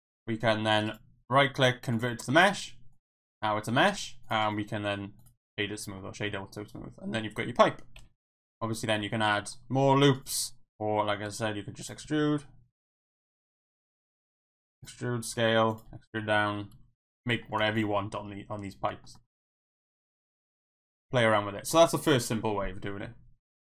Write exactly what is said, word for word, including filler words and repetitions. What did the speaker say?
we can then right click, convert it to the mesh. Now it's a mesh, and we can then shade it smooth or shade auto smooth, and then you've got your pipe. Obviously then you can add more loops, or like I said, you could just extrude, extrude, scale, extrude down, make whatever you want on the on these pipes. Play around with it. So that's the first simple way of doing it.